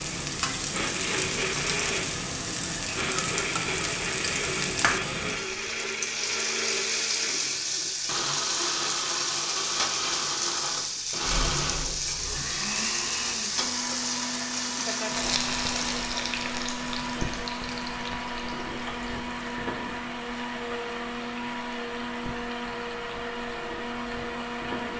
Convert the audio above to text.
(no speech)